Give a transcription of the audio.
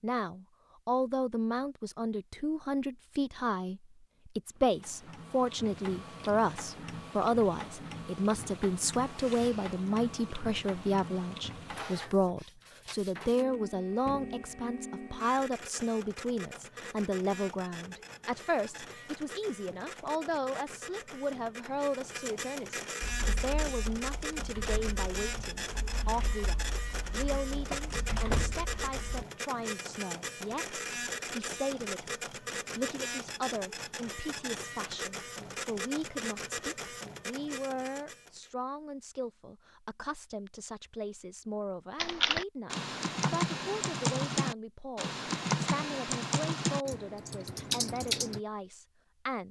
Now, although the mount was under 200 feet high, its base, fortunately for us, for otherwise it must have been swept away by the mighty pressure of the avalanche, was broad, so that there was a long expanse of piled-up snow between us and the level ground. At first, it was easy enough, although a slip would have hurled us to eternity. There was nothing to be gained by waiting. Off we went, Leo leading, and step-by-step trying the snow. Yet, we stayed a little, looking at each other in piteous fashion, for we could not speak. We were strong and skillful, accustomed to such places, moreover, and late now. About a quarter of the way down we paused, standing upon a great boulder that was embedded in the ice, and